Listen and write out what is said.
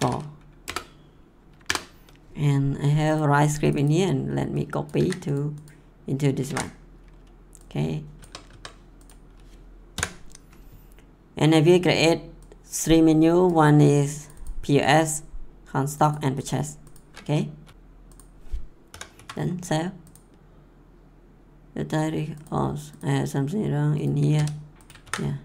4. And I have write script in here, and let me copy into this one. Okay. And I will create 3 menu. One is POS, stock, and purchase. Okay. Then save. The title. Oh, I have something wrong in here. Yeah.